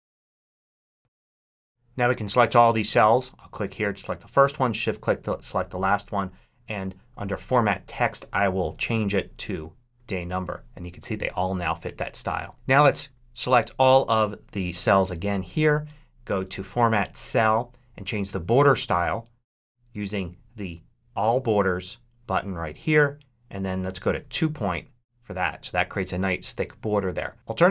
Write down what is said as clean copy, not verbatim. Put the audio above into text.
Now we can select all these cells. I'll click here to select the first one, Shift click to select the last one, and under Format Text I will change it to day number. And you can see they all now fit that style. Now let's select all of the cells again here. Go to Format Cell and change the border style using the All Borders button right here. And then let's go to 2 point for that. So that creates a nice thick border there. Alternatively,